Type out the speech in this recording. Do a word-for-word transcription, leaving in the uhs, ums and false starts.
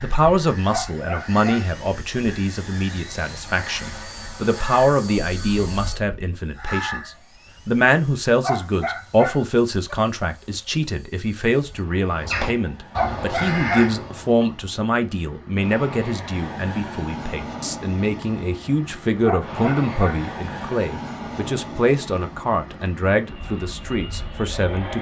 The powers of muscle and of money have opportunities of immediate satisfaction, but the power of the ideal must have infinite patience. The man who sells his goods or fulfills his contract is cheated if he fails to realize payment, but he who gives form to some ideal may never get his due and be fully paid. In making a huge figure of Kundampavi in clay, which is placed on a cart and dragged through the streets for seven to